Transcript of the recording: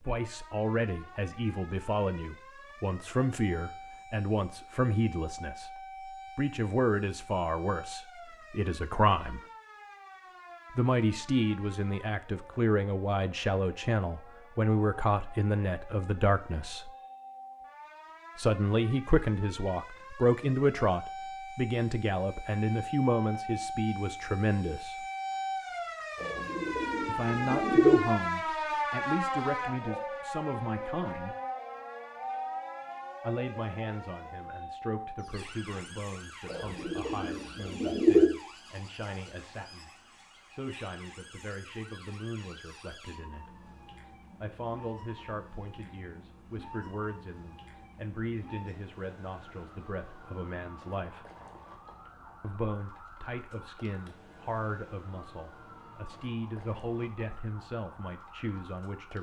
Twice already has evil befallen you, once from fear, and once from heedlessness. Breach of word is far worse. It is a crime. The mighty steed was in the act of clearing a wide, shallow channel when we were caught in the net of the darkness. Suddenly he quickened his walk, broke into a trot, began to gallop, and in a few moments his speed was tremendous. If I am not to go home, at least direct me to some of my kind. I laid my hands on him and stroked the protuberant bones that humped a hide smooth and thin, and shiny as satin, so shiny that the very shape of the moon was reflected in it. I fondled his sharp-pointed ears, whispered words in them, and breathed into his red nostrils the breath of a man's life. Of bone, tight of skin, hard of muscle, a steed the holy Death himself might choose on which to